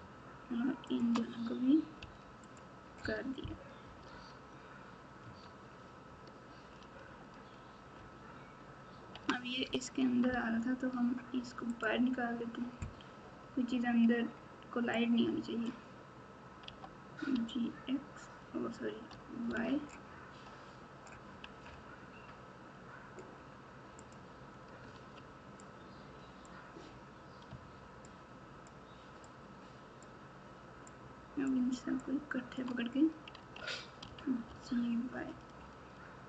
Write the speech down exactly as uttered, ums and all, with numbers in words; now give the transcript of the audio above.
और इन दोनों को भी कर दिया। अब ये इसके अंदर आ रहा था तो हम इसको बाहर निकाल देते हैं। कोई चीज़ अंदर कोलाइड नहीं होनी चाहिए। जी एक्स और सॉरी वाई अब इन सबको इकट्ठे पकड़ के जी वाई